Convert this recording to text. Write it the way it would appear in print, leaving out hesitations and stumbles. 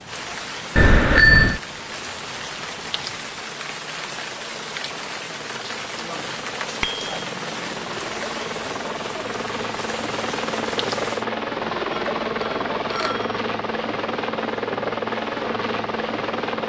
(no speech)